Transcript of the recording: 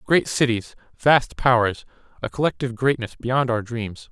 Great cities, vast powers, a collective greatness beyond our dreams.